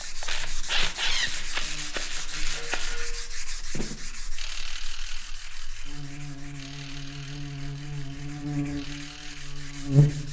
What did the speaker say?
(no speech)